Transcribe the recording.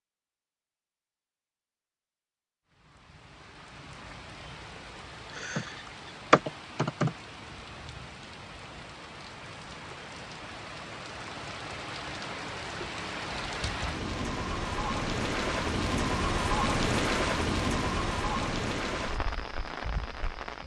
(no speech)